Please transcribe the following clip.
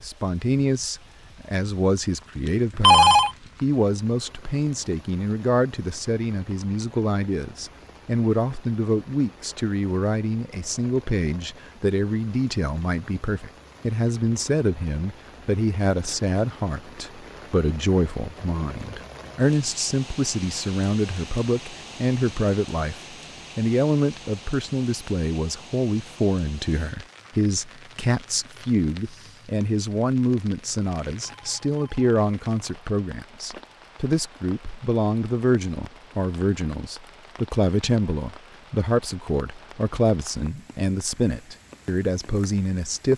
Spontaneous as was his creative power, he was most painstaking in regard to the setting of his musical ideas, and would often devote weeks to rewriting a single page that every detail might be perfect. It has been said of him that he had a sad heart, but a joyful mind. Earnest simplicity surrounded her public and her private life, and the element of personal display was wholly foreign to her. His Cat's Fugue and his one-movement sonatas still appear on concert programs. To this group belonged the virginal, or virginals, the clavicembalo, the harpsichord, or clavecin, and the spinet, as posing in a stiff